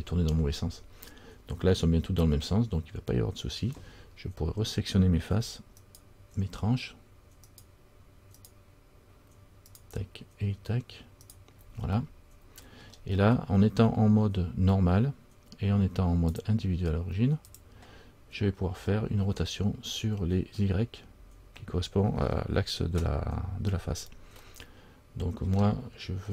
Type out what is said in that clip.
tourner dans le mauvais sens. Donc là, elles sont bien toutes dans le même sens, donc il ne va pas y avoir de souci. Je pourrais resectionner mes faces, mes tranches. Tac et tac. Voilà. Et là, en étant en mode normal et en étant en mode individuel à l'origine, je vais pouvoir faire une rotation sur les Y qui correspond à l'axe de la face. Donc moi, je veux